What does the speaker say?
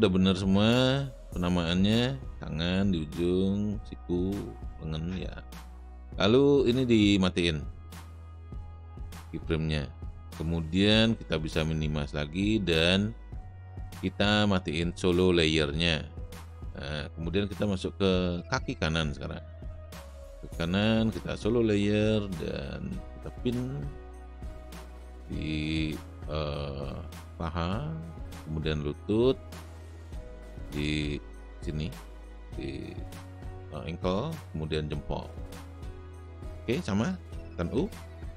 Udah bener semua penamaannya, tangan di ujung, siku, lengan ya. Lalu ini dimatiin keyframe-nya. Kemudian kita bisa minimize lagi dan kita matiin solo layernya. Nah, kemudian kita masuk ke kaki kanan sekarang. Ke kanan kita solo layer dan kita pin di paha, kemudian lutut di sini di ankle, kemudian jempol. Oke, sama tekan U.